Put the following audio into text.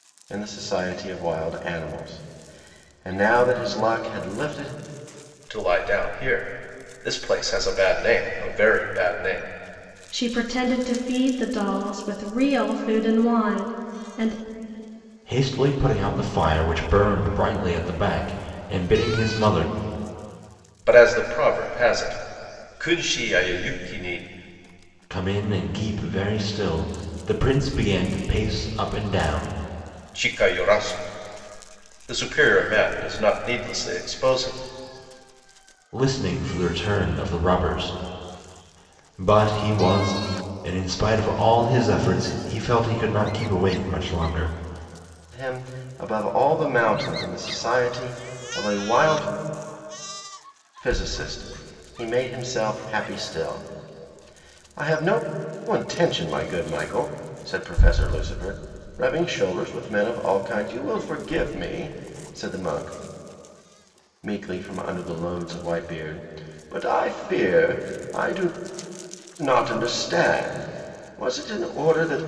in the society of wild animals. And now that his luck had lifted to lie down here, this place has a bad name, a very bad name. She pretended to feed the dolls with real food and wine, and hastily putting out the fire which burned brightly at the back, and bidding his mother. But as the proverb has it, Kunshi Ayayuki ni come in and keep very still, the prince began to pace up and down. Shika Yorasu. The superior man does not needlessly expose him. Listening for the return of the robbers. But he was, and in spite of all his efforts, he felt he could not keep awake much longer. Him above all the mountains in the society of a wild physicist, he made himself happy still. I have no intention, my good Michael, said Professor Lucifer, rubbing shoulders with men of all kinds. You will forgive me, said the monk, meekly from under the loads of white beard, but I fear I do not understand. Was it in order that